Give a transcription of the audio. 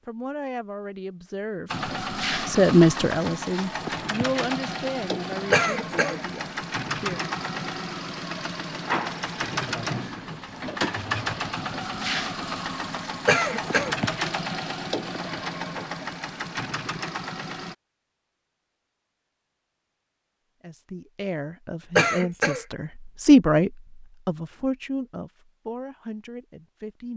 From what I have already observed, said Mr. Ellison, you will understand very good here. As the heir of his ancestor, Seabright, of a fortune of $450